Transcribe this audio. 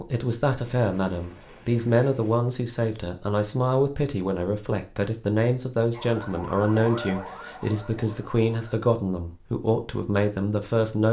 "It was that affair, madam. These men are the ones who saved her, and I smile with pity when I reflect that if the names of those gentlemen are unknown to you, it is because the queen has forgotten them, who ought to have made them the first known to her."